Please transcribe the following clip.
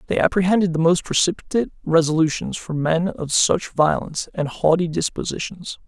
They apprehended the most precipitate resolutions for men of such violence and haughty dispositions.